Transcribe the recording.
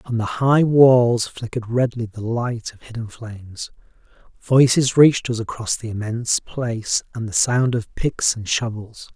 On the high walls flickered redly the light of hidden flames. Voices reached us across the immense place, and the sound of picks and shovels.